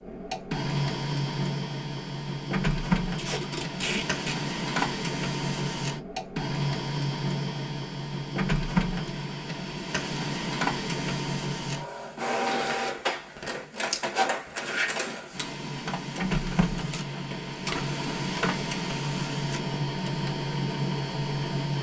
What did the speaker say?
(no speech)